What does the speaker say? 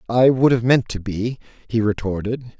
I would have meant to be, he retorted.